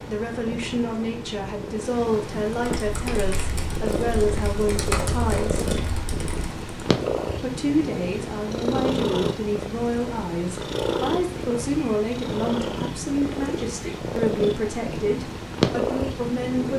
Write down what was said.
The revolution of nature had dissolved her lighter terrors as well as her wonted ties. For 2 days our Hawaii moved beneath royal eyes that will sooner or later belong to absolute majesty, terribly protected. A group of men